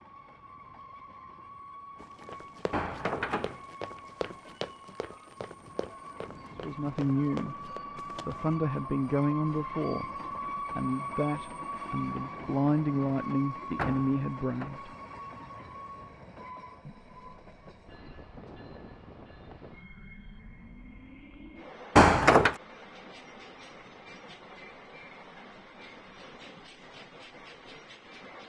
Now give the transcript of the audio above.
was nothing new. The thunder had been going on before, and that and the blinding lightning the enemy had braved.